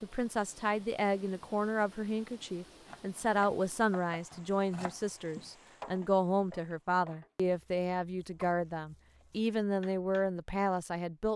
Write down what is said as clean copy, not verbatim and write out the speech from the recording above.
The princess tied the egg in a corner of her handkerchief and set out with Sunrise to join her sisters and go home to her father. If they have you to guard them, even than they were in the palace I had built